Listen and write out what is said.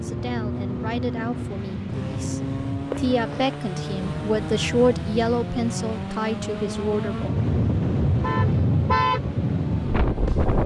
Sit down and write it out for me, please. Tia beckoned him with the short yellow pencil tied to his water bottle.